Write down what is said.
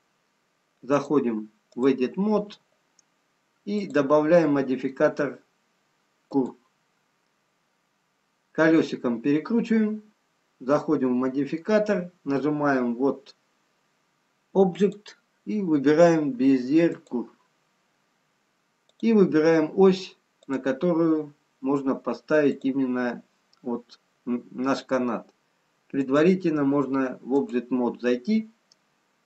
Заходим в Edit Mode и добавляем модификатор Curve. Колесиком перекручиваем, заходим в модификатор, нажимаем вот Object и выбираем Bezier Curve. И выбираем ось, на которую можно поставить именно вот наш канат. Предварительно можно в Object Mode зайти,